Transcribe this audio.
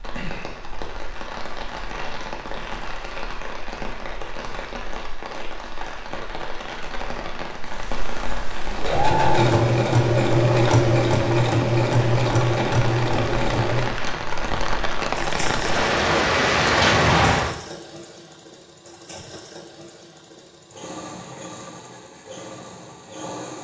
(no speech)